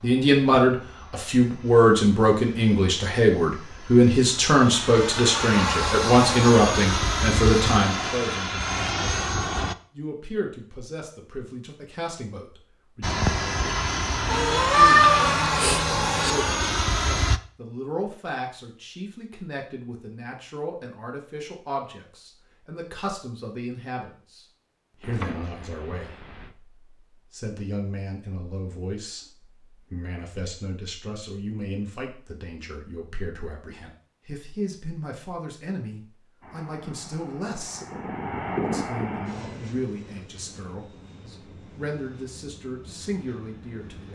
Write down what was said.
The Indian muttered a few words in broken English to Hayward, who in his turn spoke to the stranger, at once interrupting and for the time closing. "You appear to possess the privilege of the casting vote." The literal facts are chiefly connected with the natural and artificial objects and the customs of the inhabitants. "Here then lies our way," said the young man in a low voice. "Manifest no distrust, or you may invite the danger you appear to apprehend." "If he has been my father's enemy, I like him still less," exclaimed the really anxious girl, rendered this sister singularly dear to the